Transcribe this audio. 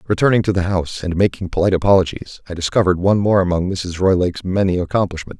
Returning to the house and making polite apologies, I discovered one more among Mrs. Roylake's many accomplishments.